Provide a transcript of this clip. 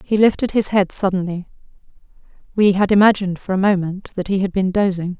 He lifted his head suddenly. We had imagined for a moment that he had been dozing.